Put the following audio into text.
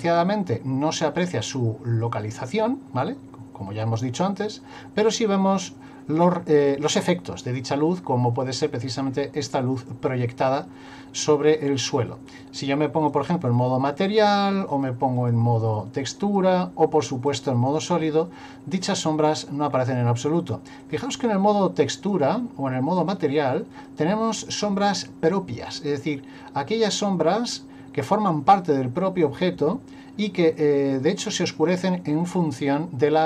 Desgraciadamente no se aprecia su localización, ¿vale? Como ya hemos dicho antes, pero sí vemos los efectos de dicha luz, como puede ser precisamente esta luz proyectada sobre el suelo. Si yo me pongo, por ejemplo, en modo material, o me pongo en modo textura, o por supuesto en modo sólido, dichas sombras no aparecen en absoluto. Fijaos que en el modo textura o en el modo material tenemos sombras propias, es decir, aquellas sombras que forman parte del propio objeto y que de hecho se oscurecen en función de la